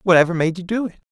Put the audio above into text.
Whatever made you do it?